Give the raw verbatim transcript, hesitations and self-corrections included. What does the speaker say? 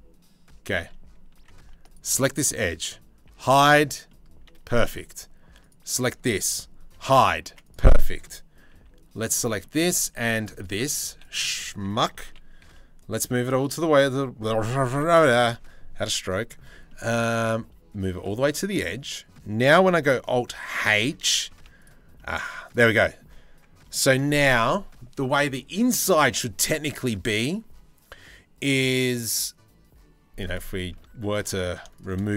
Okay. Select this edge. Hide. Perfect. Select this. Hide. Perfect. Let's select this and this. Schmuck. Let's move it all to the way of the... Had a stroke. Um, move it all the way to the edge. Now when I go Alt H... Ah, there we go. So now, the way the inside should technically be is... You know, if we were to remove